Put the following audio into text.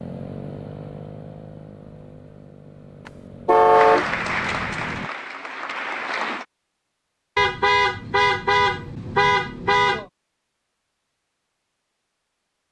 (no speech)